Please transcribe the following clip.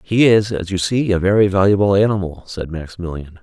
"He is, as you see, a very valuable animal," said Maximilian.